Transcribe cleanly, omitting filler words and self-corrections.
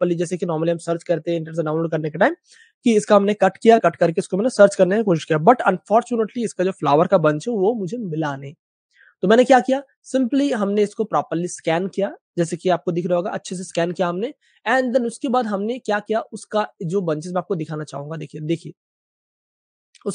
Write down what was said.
Simply जैसे कि normally हम सर्च करते हैं इंटरनेट से डाउनलोड करने के टाइम कि इसका हमने कट किया, कट करके इसको मैंने सर्च करने की कोशिश किया, बट अनफॉर्चुनेटली इसका जो फ्लावर का बंच है वो मुझे मिला नहीं। तो मैंने क्या किया, सिंपली हमने इसको प्रॉपर्ली स्कैन किया, जैसे कि आपको दिख रहा होगा, अच्छे से स्कैन किया हमने, एंड देन उसके बाद हमने क्या किया, उसका जो बंचेस मैं आपको दिखाना चाहूंगा, देखिए